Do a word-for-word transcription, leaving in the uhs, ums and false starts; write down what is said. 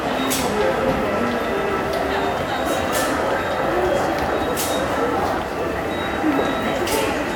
(no speech)